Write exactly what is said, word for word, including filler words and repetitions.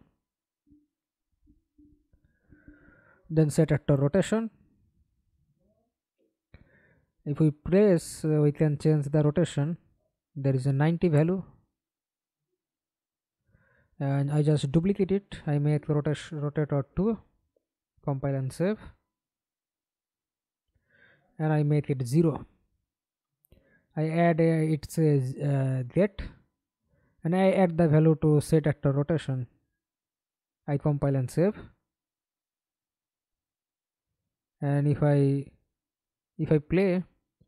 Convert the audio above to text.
Then set it to rotation. If we press, uh, we can change the rotation. There is a ninety value, and I just duplicate it. I make rotation rotator two, compile and save, and I make it zero. I add uh, it says uh, get, and I add the value to set at the rotation. I compile and save, and if I if I play,